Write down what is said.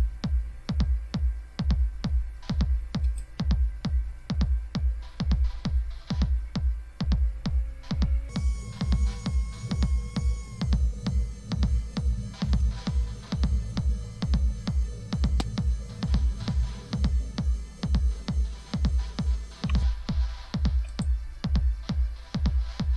(no speech)